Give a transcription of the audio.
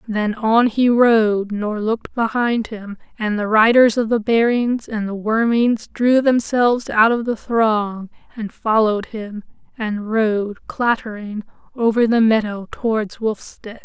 Then on he rode, nor looked behind him, and the riders of the Barings and the Wormings drew themselves out of the throng, and followed him, and rode, clattering, over the meadow towards Wulfstead.